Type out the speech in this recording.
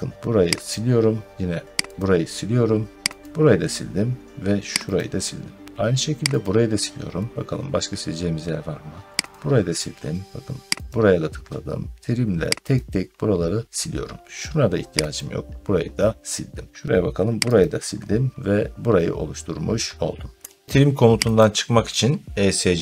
Bakın burayı siliyorum. Yine burayı siliyorum. Burayı da sildim ve şurayı da sildim. Aynı şekilde burayı da siliyorum. Bakalım başka sileceğimiz yer var mı? Burayı da sildim. Bakın buraya da tıkladım. Trimle tek tek buraları siliyorum. Şuna da ihtiyacım yok. Burayı da sildim. Şuraya bakalım. Burayı da sildim ve burayı oluşturmuş oldum. Trim komutundan çıkmak için ESC